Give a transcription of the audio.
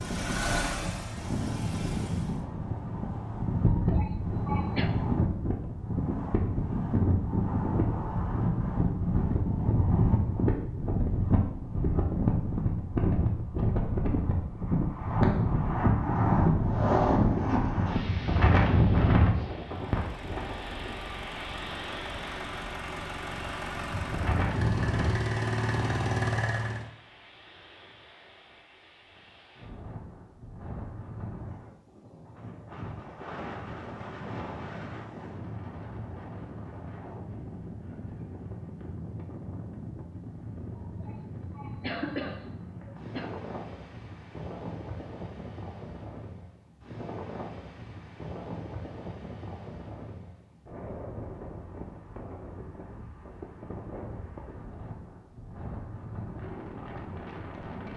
(no speech)